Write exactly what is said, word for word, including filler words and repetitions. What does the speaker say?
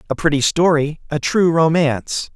A pretty story, a true romance.